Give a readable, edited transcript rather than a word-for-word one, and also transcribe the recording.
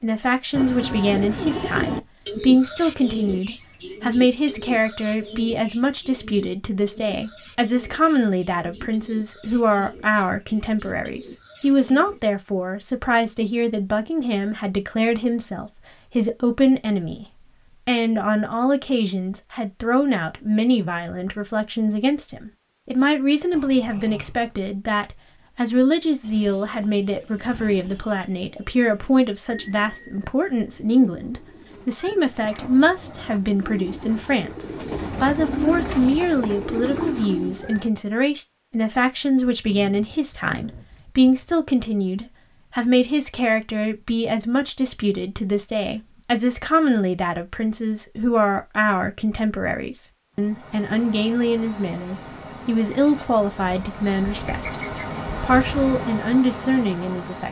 The factions which began in his time, being still continued, have made his character be as much disputed to this day as is commonly that of princes who are our contemporaries. He was not, therefore, surprised to hear that Buckingham had declared himself his open enemy, and on all occasions had thrown out many violent reflections against him. It might reasonably have been expected that, as religious zeal had made the recovery of the Palatinate appear a point of such vast importance in England, the same effect must have been produced in France by the force merely of political views and considerations. The factions which began in his time, being still continued, have made his character be as much disputed to this day as is commonly that of princes who are our contemporaries. And ungainly in his manners, he was ill qualified to command respect, partial and undiscerning in his affections.